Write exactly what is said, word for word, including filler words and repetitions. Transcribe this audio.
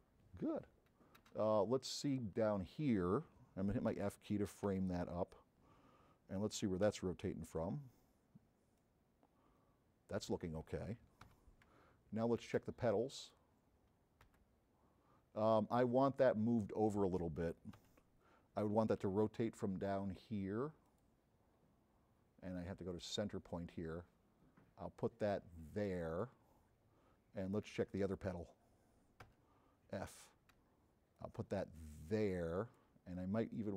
Good. Uh, let's see down here. I'm going to hit my F key to frame that up. And let's see where that's rotating from. That's looking okay. Now let's check the pedals. Um, I want that moved over a little bit. I would want that to rotate from down here. And I have to go to center point here. I'll put that there. And let's check the other pedal. F. I'll put that there. And I might even